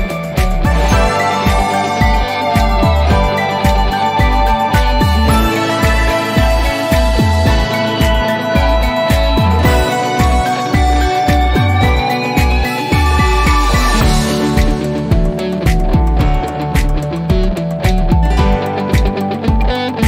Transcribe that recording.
(no speech)